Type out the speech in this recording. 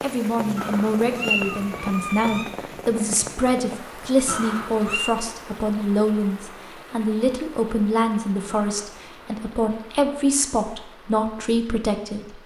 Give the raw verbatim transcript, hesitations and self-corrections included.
Every morning, and more regularly than it comes now, there was a spread of glistening hoar frost upon the lowlands and the little open lands in the forest, and upon every spot not tree protected.